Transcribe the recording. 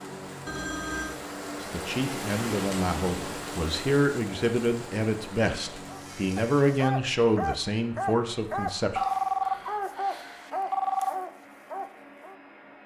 The chief end of Alaho was here exhibited at its best. He never again showed the same force of conception.